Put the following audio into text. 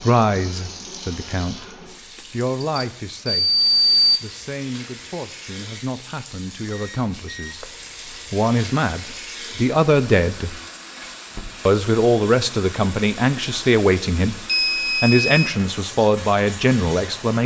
"Rise," said the Count. "Your life is safe. The same good fortune has not happened to your accomplices. One is mad, the other dead." Was with all the rest of the company anxiously awaiting him, and his entrance was followed by a general exclamation.